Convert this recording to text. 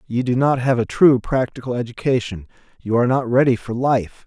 You do not have a true practical education. You are not ready for life.